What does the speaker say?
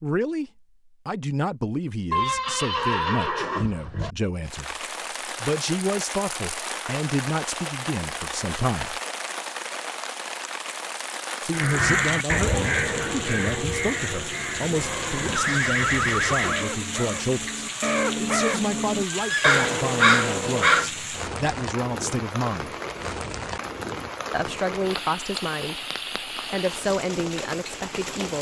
Really? I do not believe he is so very much, Joe answered. But she was thoughtful and did not speak again for some time. Seeing her sit down by her own, he came up and spoke to her, almost thrusting Vancouver aside with his broad shoulders. It serves my father right for not buying me my gloves. That was Ronald's state of mind. Of struggling crossed his mind, and of so ending the unexpected evil